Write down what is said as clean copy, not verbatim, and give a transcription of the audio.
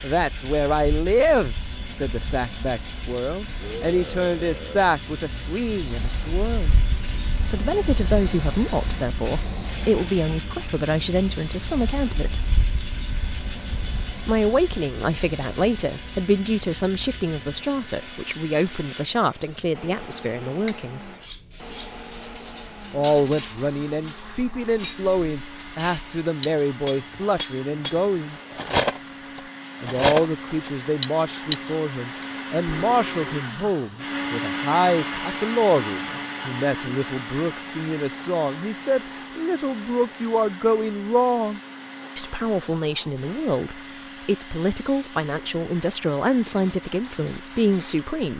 That's where I live, said the sack-backed squirrel, and he turned his sack with a swing and a swirl. For the benefit of those who have not, therefore, it will be only proper that I should enter into some account of it. My awakening, I figured out later, had been due to some shifting of the strata, which reopened the shaft and cleared the atmosphere in the working. All went running and creeping and flowing after the merry boy fluttering and going. And all the creatures they marched before him, and marshalled him home with a high cockalorum. He met a little brook singing a song. He said, "Little brook, you are going wrong." Most powerful nation in the world, its political, financial, industrial and scientific influence being supreme,